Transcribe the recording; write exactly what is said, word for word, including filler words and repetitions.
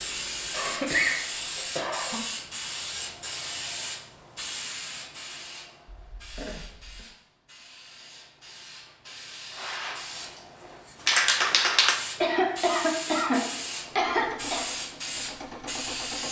(no speech)